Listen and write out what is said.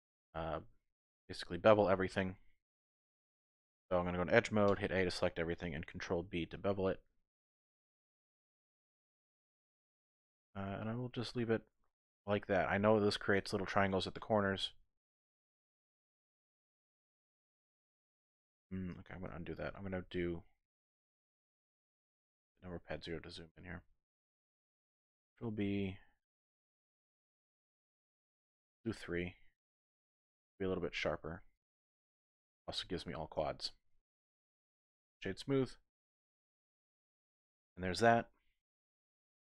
basically bevel everything. So I'm going to go in edge mode, hit A to select everything, and Control B to bevel it. And I will just leave it like that. I know this creates little triangles at the corners. Okay, I'm going to undo that. I'm going to do number pad 0 to zoom in here. Control B, do 3, be a little bit sharper. Also gives me all quads. Shade smooth. And there's that.